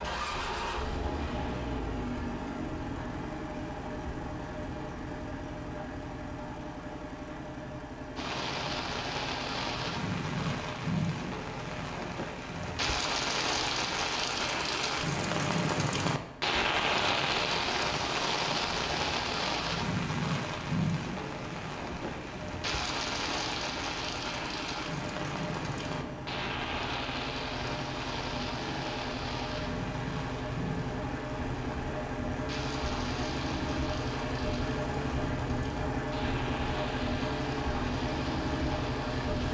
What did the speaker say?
(no speech)